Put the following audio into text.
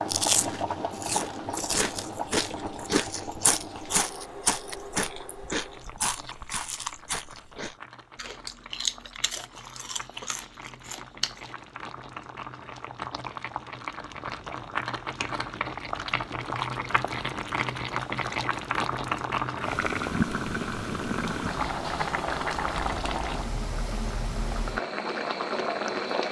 (no speech)